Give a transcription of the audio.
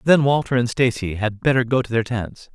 Then Walter and Stacy had better go to their tents.